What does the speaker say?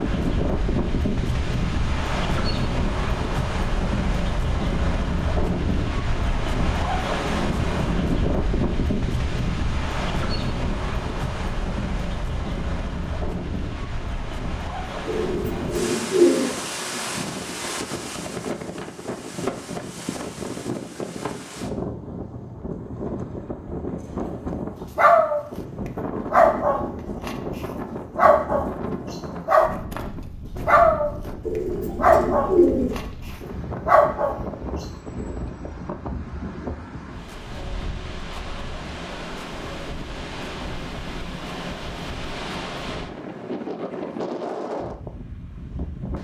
(no speech)